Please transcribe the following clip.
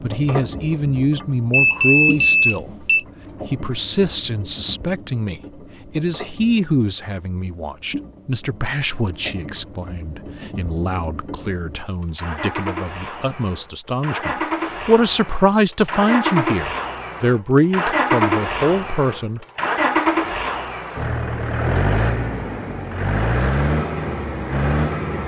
but he has even used me more cruelly still. He persists in suspecting me. It is he who's having me watched." "Mr. Bashwood!" she exclaimed, in loud, clear tones indicative of the utmost astonishment. "What a surprise to find you here!" There breathed from her whole person